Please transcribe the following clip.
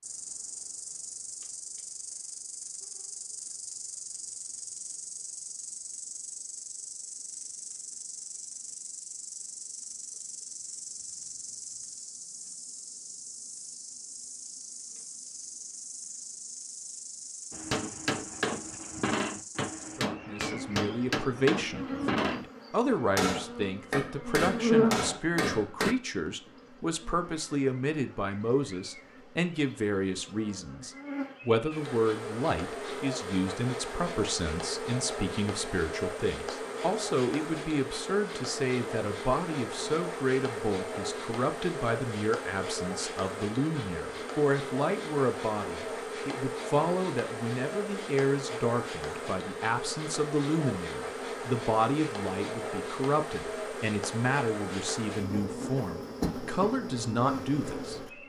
Darkness is merely a privation of light. Other writers think that the production of spiritual creatures was purposely omitted by Moses and give various reasons. Whether the word light is used in its proper sense in speaking of spiritual things. Also, it would be absurd to say that a body of so great a bulk is corrupted by the mere absence of the luminary. For if light were a body, it would follow that whenever the air is darkened by the absence of the luminary, the body of light would be corrupted, and its matter would receive a new form. Color does not do this.